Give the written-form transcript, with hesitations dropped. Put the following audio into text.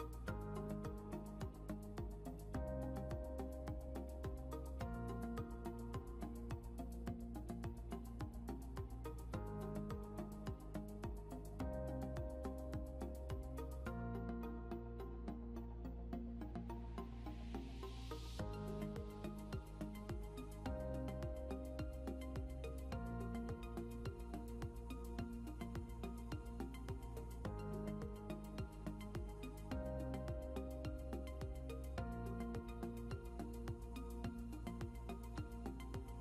(no speech)